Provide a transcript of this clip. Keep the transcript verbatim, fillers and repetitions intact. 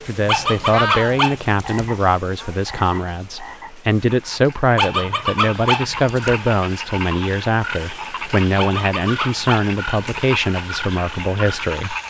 For this they thought of burying the captain of the robbers with his comrades, and did it so privately that nobody discovered their bones till many years after, when no one had any concern in the publication of this remarkable history.